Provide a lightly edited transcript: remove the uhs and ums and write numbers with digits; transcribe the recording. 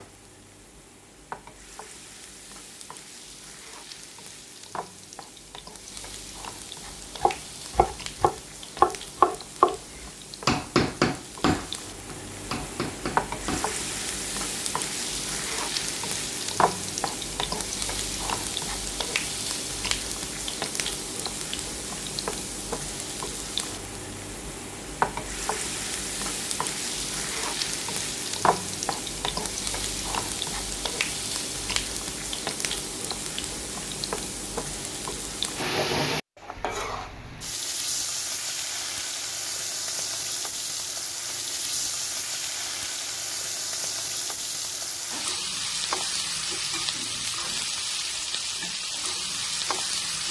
(no speech)